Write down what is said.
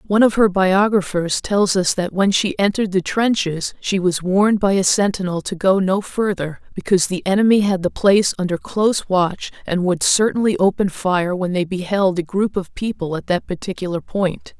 One of her biographers tells us that when she entered the trenches, she was warned by a sentinel to go no further because the enemy had the place under close watch and would certainly open fire when they beheld a group of people at that particular point.